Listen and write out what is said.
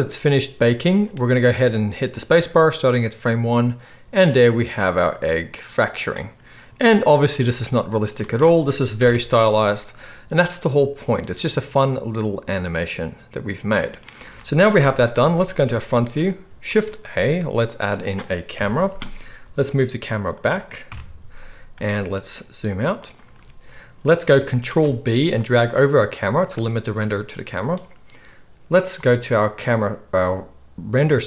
It's finished baking. We're going to go ahead and hit the spacebar starting at frame 1, and there we have our egg fracturing. And obviously this is not realistic at all. This is very stylized, and that's the whole point. It's just a fun little animation that we've made. So now we have that done. Let's go into our front view, Shift A, let's add in a camera. Let's move the camera back and let's zoom out. Let's go Control B and drag over our camera to limit the render to the camera. Let's go to our camera render